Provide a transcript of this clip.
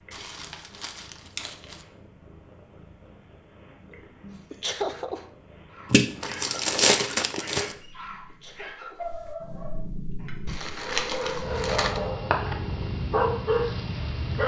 (no speech)